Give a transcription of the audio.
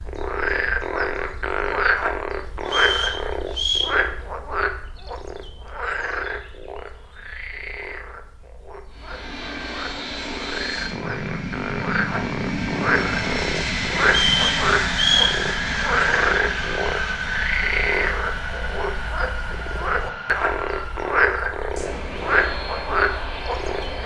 (no speech)